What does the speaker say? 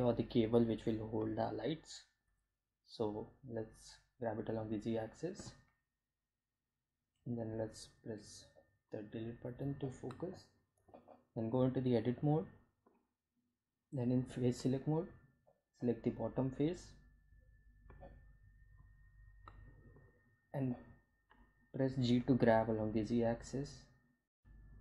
or the cable which will hold our lights. So let's grab it along the Z-axis, and then let's press the delete button to focus. Then go into the edit mode, then in face select mode, select the bottom face and press G to grab along the Z-axis.